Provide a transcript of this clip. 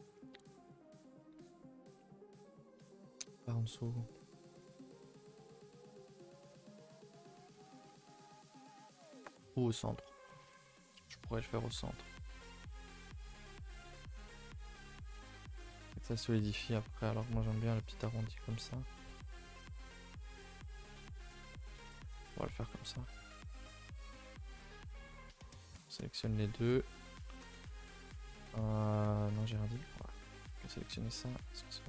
Par en dessous. Ou au centre. Je pourrais le faire au centre. Et que ça solidifie après. Alors que moi j'aime bien le petit arrondi comme ça. On va le faire comme ça. On sélectionne les deux. Non, j'ai rien dit. Ouais. On va sélectionner ça.